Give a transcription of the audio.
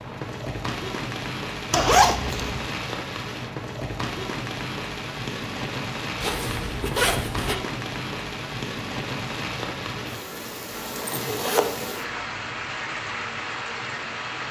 (no speech)